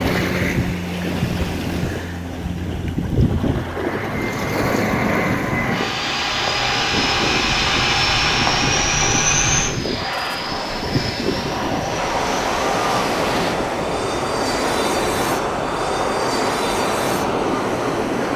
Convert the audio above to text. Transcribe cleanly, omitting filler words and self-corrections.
(no speech)